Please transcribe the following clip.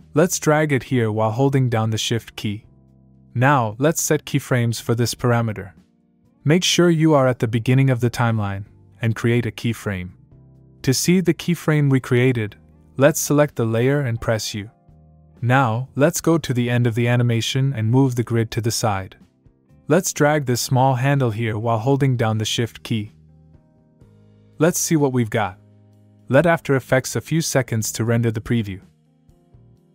Let's drag it here while holding down the Shift key. Now, let's set keyframes for this parameter. Make sure you are at the beginning of the timeline, and create a keyframe. To see the keyframe we created, let's select the layer and press U. Now, let's go to the end of the animation and move the grid to the side. Let's drag this small handle here while holding down the Shift key. Let's see what we've got. Let After Effects a few seconds to render the preview.